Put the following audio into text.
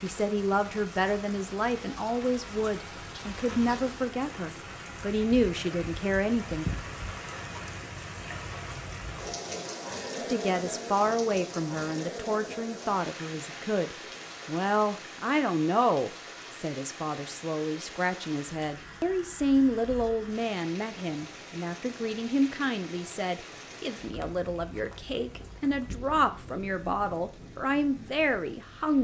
He said he loved her better than his life and always would, and could never forget her, but he knew she didn't care anything. To get as far away from her and the torturing thought of her as he could. "Well, I don't know," said his father slowly, scratching his head. A very sane little old man met him, and after greeting him kindly, said, "Give me a little of your cake and a drop from your bottle, for I am very hungry."